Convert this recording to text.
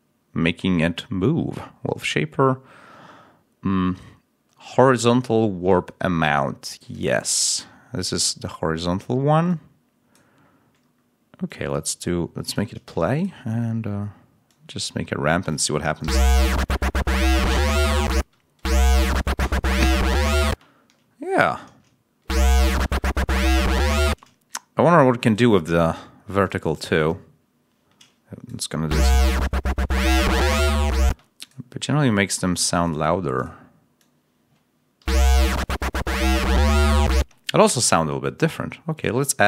making it move. Wolf Shaper. Horizontal warp amount. Yes, this is the horizontal one. Okay, let's make it play and just make a ramp and see what happens. Yeah. I wonder what it can do with the vertical too. It's gonna do this. But generally it makes them sound louder. It also sounds a little bit different. Okay, let's